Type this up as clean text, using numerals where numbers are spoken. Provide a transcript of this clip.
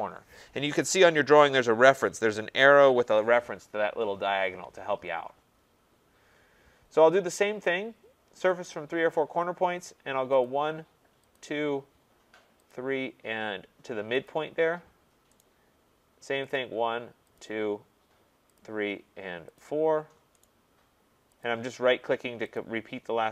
corner. And you can see on your drawing there's a reference. There's an arrow with a reference to that little diagonal to help you out. So I'll do the same thing, surface from 3 or 4 corner points, and I'll go 1, 2, 3, and to the midpoint there. Same thing, 1, 2, 3, and 4. And I'm just right-clicking to repeat the last